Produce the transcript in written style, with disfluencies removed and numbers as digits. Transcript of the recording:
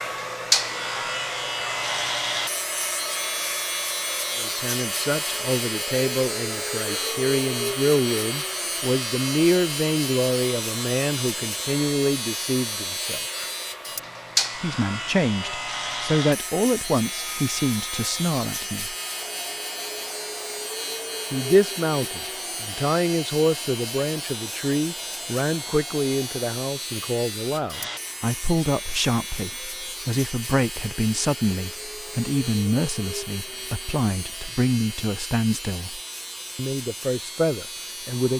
And such over the table in the Criterion grill room was the mere vainglory of a man who continually deceived himself. His manner changed, so that all at once he seemed to snarl at me. He dismounted, and tying his horse to the branch of a tree, ran quickly into the house and called aloud. I pulled up sharply, as if a brake had been suddenly, and even mercilessly, applied to bring me to a standstill. He made the first feather, and with a